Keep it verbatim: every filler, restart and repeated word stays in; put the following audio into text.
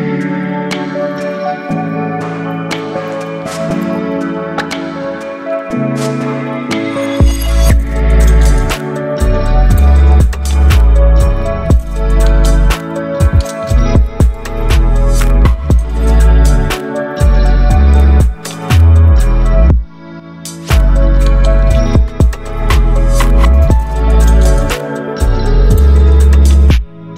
(no speech)